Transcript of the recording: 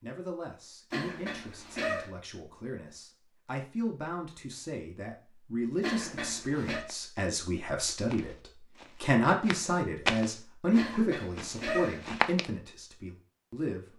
Nevertheless, in the interests of intellectual clearness, I feel bound to say that religious experience, as we have studied it, cannot be cited as unequivocally supporting the infinitist belief. Live